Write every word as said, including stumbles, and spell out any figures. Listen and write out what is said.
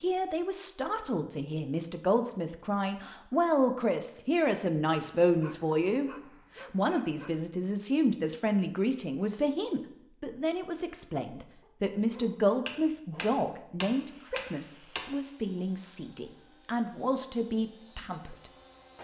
Here they were startled to hear Mister Goldsmith cry, "Well, Chris, here are some nice bones for you." One of these visitors assumed this friendly greeting was for him, but then it was explained that Mister Goldsmith's dog, named Christmas, was feeling seedy and was to be pampered.